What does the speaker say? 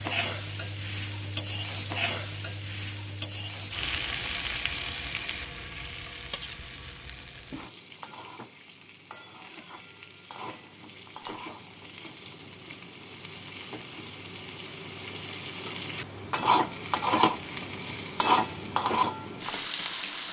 (no speech)